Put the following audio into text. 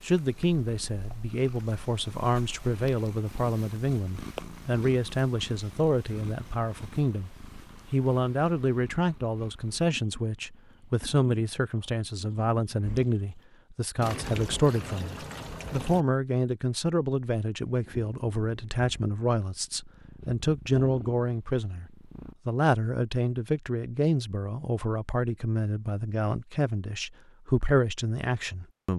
Should the king, they said, be able by force of arms to prevail over the Parliament of England, and re-establish his authority in that powerful kingdom, he will undoubtedly retract all those concessions which, with so many circumstances of violence and indignity, the Scots have extorted from him. The former gained a considerable advantage at Wakefield over a detachment of Royalists, and took General Goring prisoner. The latter obtained a victory at Gainsborough over a party commanded by the gallant Cavendish, who perished in the action.